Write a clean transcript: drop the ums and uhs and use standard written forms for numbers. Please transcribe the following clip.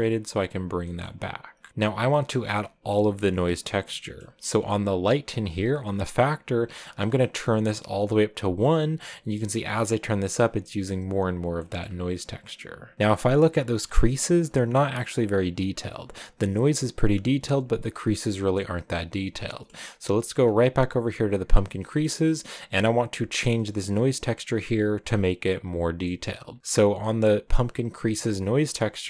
so I can bring that back. Now I want to add all of the noise texture. So on the lighten here, on the factor, I'm going to turn this all the way up to 1. And you can see as I turn this up, it's using more and more of that noise texture. Now if I look at those creases, they're not actually very detailed. The noise is pretty detailed, but the creases really aren't that detailed. So let's go right back over here to the pumpkin creases, and I want to change this noise texture here to make it more detailed. So on the pumpkin creases noise texture,